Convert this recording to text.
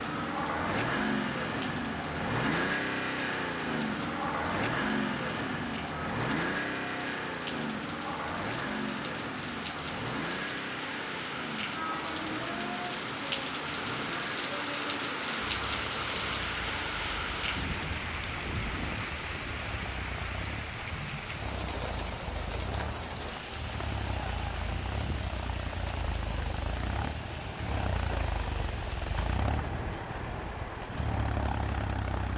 (no speech)